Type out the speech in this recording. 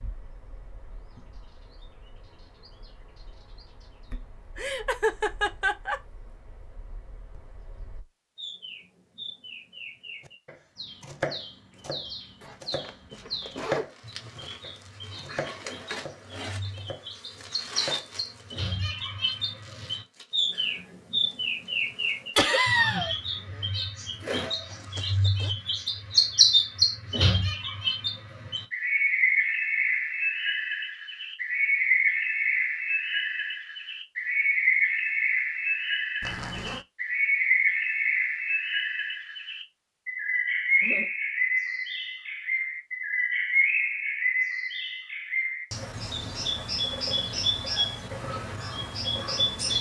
(no speech)